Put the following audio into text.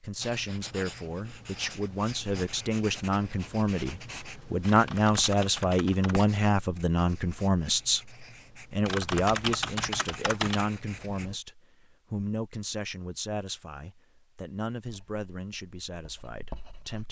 Concessions, therefore, which would once have extinguished nonconformity, would not now satisfy even one half of the nonconformists; and it was the obvious interest of every nonconformist whom no concession would satisfy, that none of his brethren should be satisfied.